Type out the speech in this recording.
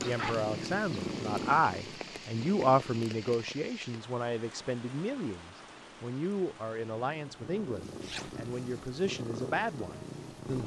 the Emperor Alexander, not I. And you offer me negotiations when I have expended millions, when you are in alliance with England, and when your position is a bad one. Then